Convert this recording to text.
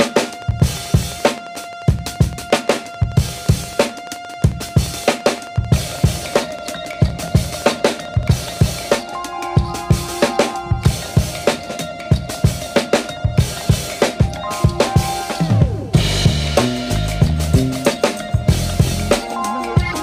(no speech)